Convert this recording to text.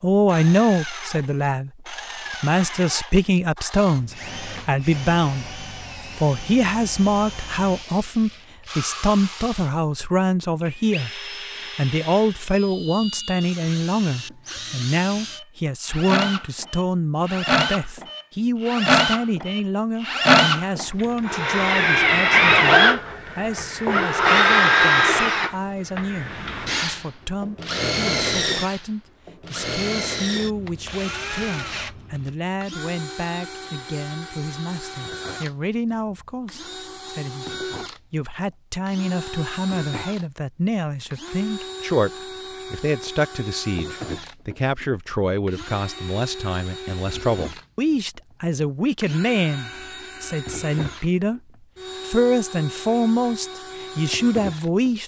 "Oh, I know", said the lad; "master's picking up stones, I'll be bound, for he has marked how often this Tom Totherhouse runs over here, and the old fellow won't stand it any longer, and now he has sworn to stone mother to death. He won't stand it any longer, and he has sworn to drive his axe into you as soon as ever he can set eyes on you. As for Tom, he was so frightened he scarce knew which way to turn." And the lad went back again to his master. "You're ready now, of course", said he. "You've had time enough to hammer the head of that nail, I should think." Short. If they had stuck to the siege, the capture of Troy would have cost them less time and less trouble. "Wheesht as a wicked man", said Silent Peter. "First and foremost, you should have wished